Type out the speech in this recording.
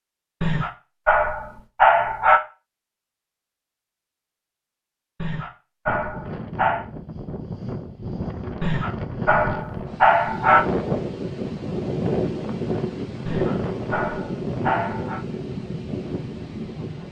(no speech)